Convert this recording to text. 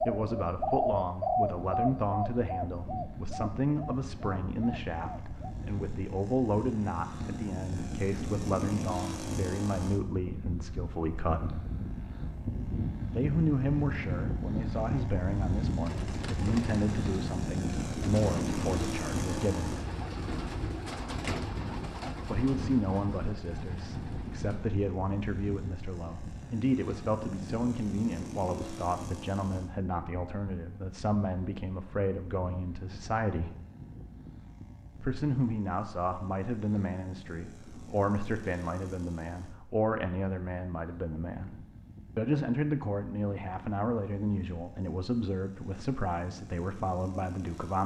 It was about a foot long, with a leathern thong to the handle, with something of a spring in the shaft, and with the oval loaded knot at the end cased with leathern thong, very minutely and skillfully cut. They who knew him were sure, when they saw his bearing on this morning, that he intended to do something more before the charge was given. But he would see no one but his sisters, except that he had one interview with Mr. Lowe. Indeed, it was felt to be so inconvenient, while it was thought that gentlemen had not the alternative, that some men became afraid of going into society. The person whom he now saw might have been the man in the street, or Mr. Finn might have been the man, or any other man might have been the man. Judges entered the court nearly half an hour later than usual, and it was observed with surprise that they were followed by the Duke of Omnium.